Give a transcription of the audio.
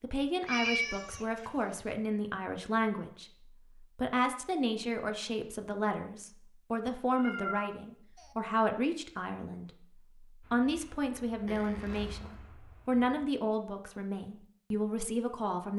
The pagan Irish books were of course written in the Irish language, but as to the nature or shapes of the letters, or the form of the writing, or how it reached Ireland, on these points we have no information, for none of the old books remain. You will receive a call from the